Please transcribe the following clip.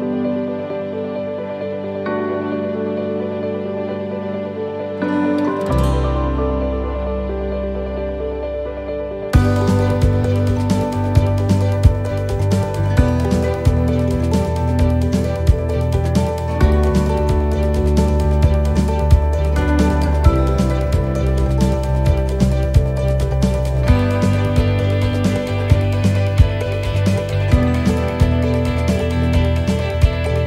(no speech)